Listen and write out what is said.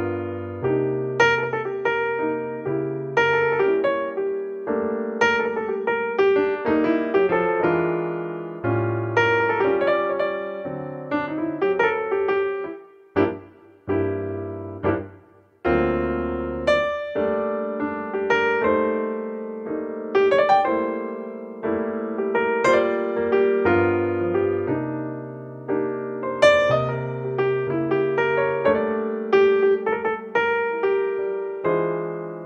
(no speech)